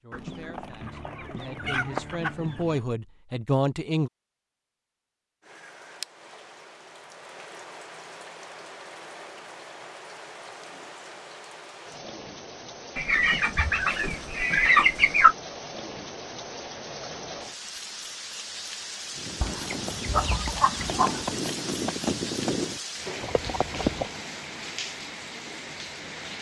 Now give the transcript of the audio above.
George Fairfax, who had been his friend from boyhood, had gone to England.